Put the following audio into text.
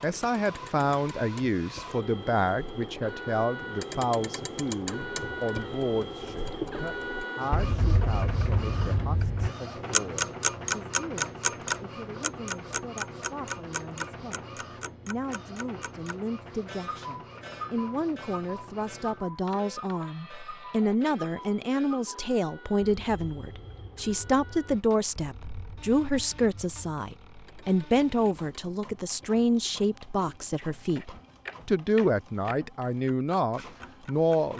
As I had found a use for the bag which had held the fowl's food on board ship, I shook out from it the husks of corn. His ears, which had originally stood up sharply on his head, now drooped in limp dejection. In one corner thrust up a doll's arm, in another an animal's tail pointed heavenward. She stopped at the doorstep, drew her skirts aside, and bent over to look at the strange-shaped box at her feet. To do at night I knew not, nor